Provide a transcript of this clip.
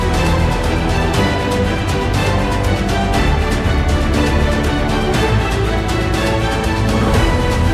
(no speech)